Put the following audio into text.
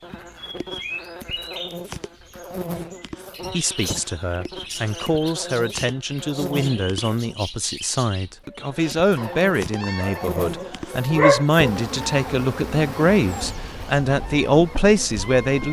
He speaks to her and calls her attention to the windows on the opposite side. Of his own buried in the neighbourhood, and he was minded to take a look at their graves and at the old places where they'd